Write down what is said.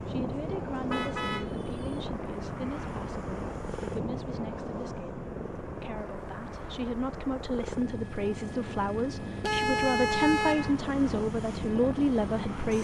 She had heard her grandmother say that the peeling should be as thin as possible, as the goodness was next to the skin. Care about that. She had not come out to listen to the praises of flowers. She would rather 10,000 times over that her lordly lover had praised